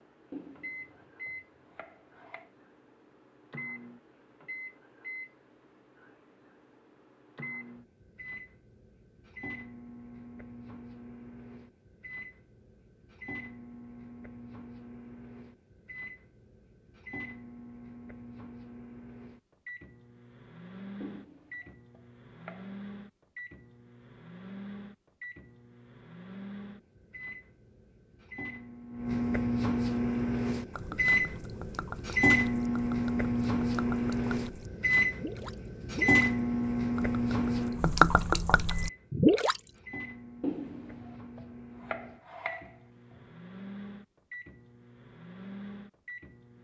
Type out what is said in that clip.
(no speech)